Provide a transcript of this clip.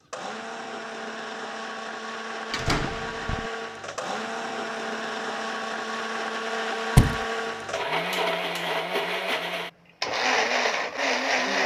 (no speech)